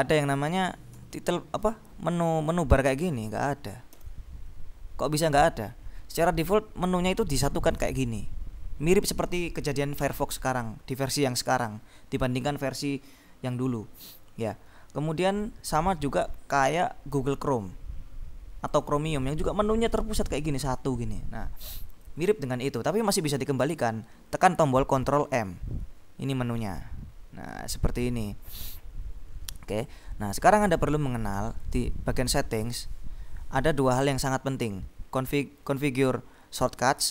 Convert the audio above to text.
ada yang namanya titel apa menu bar kayak gini, nggak ada. Kok bisa nggak ada? Secara default menunya itu disatukan kayak gini, mirip seperti kejadian Firefox sekarang di versi yang sekarang dibandingkan versi yang dulu ya. Kemudian sama juga kayak Google Chrome atau Chromium yang juga menunya terpusat kayak gini, satu gini. Nah, mirip dengan itu, tapi masih bisa dikembalikan. Tekan tombol Ctrl M. Ini menunya. Nah, seperti ini. Oke. Nah, sekarang Anda perlu mengenal di bagian settings ada dua hal yang sangat penting. Configure shortcuts